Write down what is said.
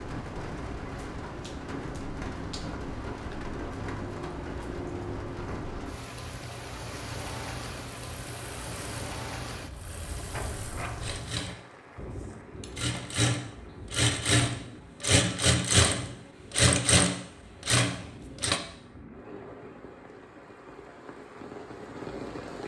(no speech)